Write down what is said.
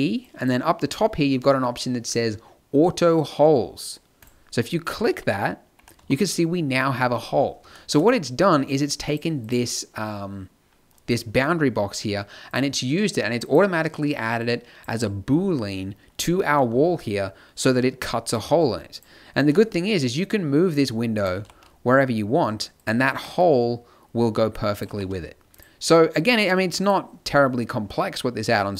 and then up the top here, you've got an option that says auto holes. So if you click that, you can see we now have a hole. So what it's done is it's taken this, this boundary box here, and it's used it, and it's automatically added it as a boolean to our wall here so that it cuts a hole in it. And the good thing is you can move this window wherever you want, and that hole will go perfectly with it. So again, I mean, it's not terribly complex what this add-on's